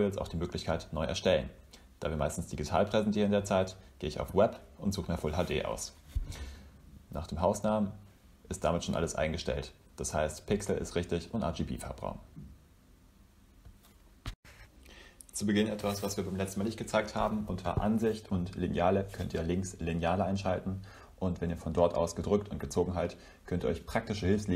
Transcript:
auch die Möglichkeit neu erstellen. Da wir meistens digital präsentieren derzeit, gehe ich auf Web und suche mir Full HD aus. Nach dem Hausnamen ist damit schon alles eingestellt. Das heißt, Pixel ist richtig und RGB-Farbraum. Zu Beginn etwas, was wir beim letzten Mal nicht gezeigt haben. Unter Ansicht und Lineale könnt ihr links Lineale einschalten und wenn ihr von dort aus gedrückt und gezogen haltet, könnt ihr euch praktische Hilfslinien